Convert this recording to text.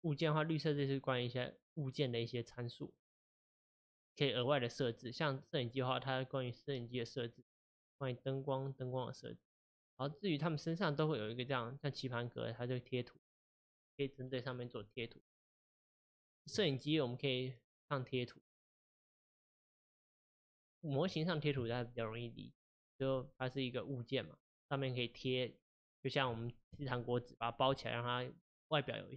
物件的话，绿色就是关于一些物件的一些参数，可以额外的设置。像摄影机的话，它关于摄影机的设置，关于灯光的设置。然后至于他们身上都会有一个这样像棋盘格，它就贴图，可以针对上面做贴图。摄影机我们可以上贴图，模型上贴图它比较容易理解，就它是一个物件嘛，上面可以贴，就像我们吃糖果纸把它包起来，让它外表有一